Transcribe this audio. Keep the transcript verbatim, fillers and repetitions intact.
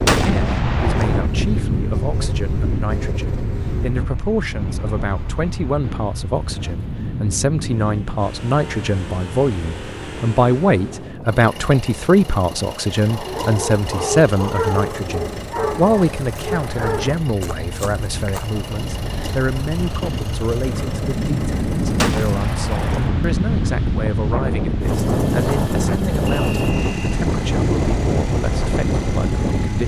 Air is made up chiefly of oxygen and nitrogen, in the proportions of about twenty-one parts of oxygen and seventy-nine parts nitrogen by volume, and by weight about twenty-three parts oxygen and seventy-seven of nitrogen. While we can account in a general way for atmospheric movements, there are many problems relating to the details that are unsolved. There is no exact way of arriving at this, and in ascending a mountain, the temperature will be more or less affected by the conditions.